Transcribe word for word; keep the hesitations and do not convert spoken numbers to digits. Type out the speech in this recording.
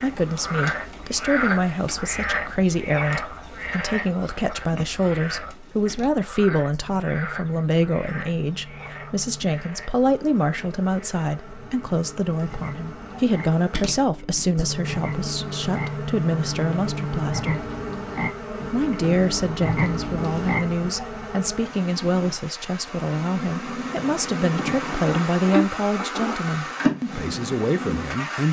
Ah, goodness me, disturbing my house with such a crazy errand, and taking old Ketch by the shoulders, who was rather feeble and tottering from lumbago and age, Missus Jenkins politely marshalled him outside, and closed the door upon him. He had gone up herself, as soon as her shop was shut, to administer a mustard plaster. "My dear," said Jenkins, revolving the news, and speaking as well as his chest would allow him, "it must have been a trick played him by the young college gentleman." Paces away from him, and